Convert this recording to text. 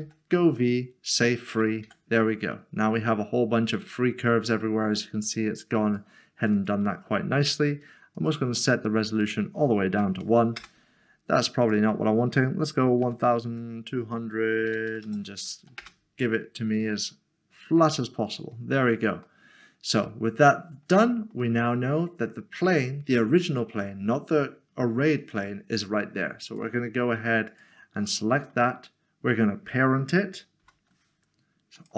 Go V, say free. There we go. Now we have a whole bunch of free curves everywhere. As you can see, it's gone ahead and done that quite nicely. I'm just going to set the resolution all the way down to 1. That's probably not what I want to. Let's go 1200 and just give it to me as flat as possible. There we go. So with that done, we now know that the plane, the original plane, not the arrayed plane, is right there. So we're going to go ahead and select that. We're going to parent it. So